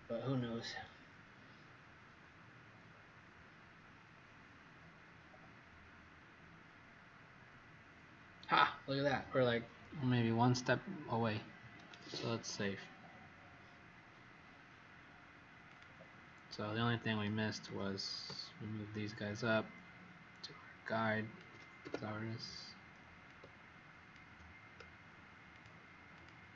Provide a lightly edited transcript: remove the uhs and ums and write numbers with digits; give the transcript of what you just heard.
but who knows. Ha! Look at that. We're like maybe one step away, so it's safe. So the only thing we missed was we moved these guys up to our guide. Zarus.